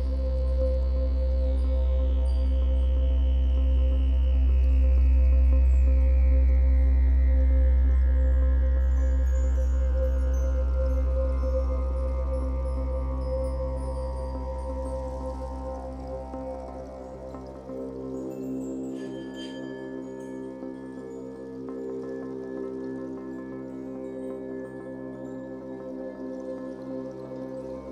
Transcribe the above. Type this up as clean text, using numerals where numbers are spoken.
(no speech)